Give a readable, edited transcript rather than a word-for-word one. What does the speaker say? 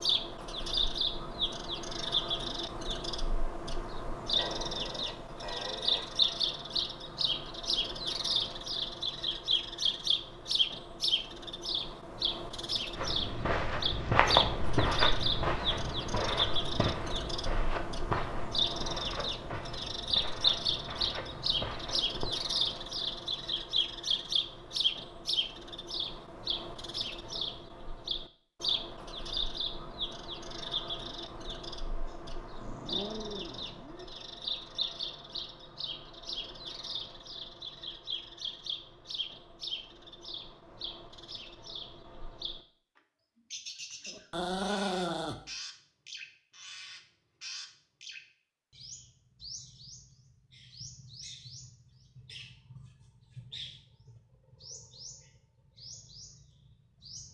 (no speech)